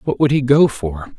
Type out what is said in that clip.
What would he go for?